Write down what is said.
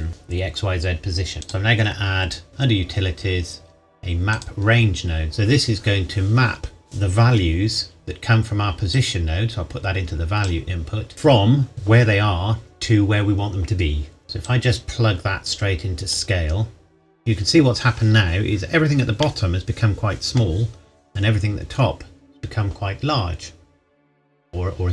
the XYZ position. So I'm now going to add, under utilities, a map range node. So this is going to map the values that come from our position node. So I'll put that into the value input from where they are to where we want them to be. So if I just plug that straight into scale, you can see what's happened now is everything at the bottom has become quite small and everything at the top has become quite large or